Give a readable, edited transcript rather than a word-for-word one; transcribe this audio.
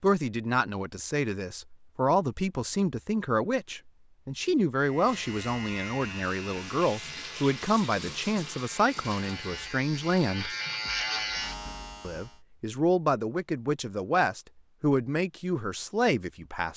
Dorothy did not know what to say to this, for all the people seemed to think her a witch, and she knew very well she was only an ordinary little girl who had come by the chance of a cyclone into a strange land. Is ruled by the Wicked Witch of the West, who would make you her slave if you passed